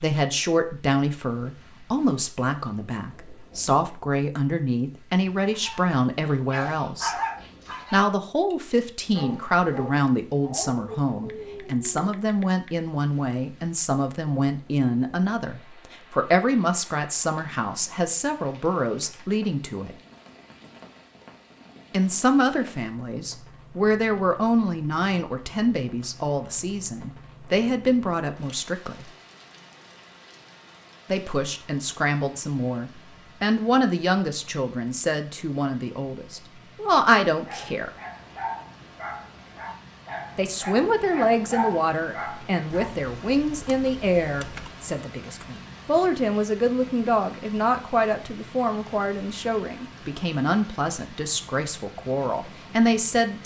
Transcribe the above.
They had short, downy fur, almost black on the back, soft gray underneath, and a reddish brown everywhere else. Now the whole 15 crowded around the old summer home, and some of them went in one way and some of them went in another, for every muskrat summer house has several burrows leading to it. In some other families, where there were only 9 or 10 babies all the season, they had been brought up more strictly. They pushed and scrambled some more, and one of the youngest children said to one of the oldest, "Well, I don't care. They swim with their legs in the water and with their wings in the air," said the biggest one. Fullerton was a good-looking dog, if not quite up to the form required in the show ring. It became an unpleasant, disgraceful quarrel, and they said